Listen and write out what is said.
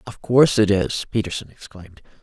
"Of course it is," Peterson exclaimed.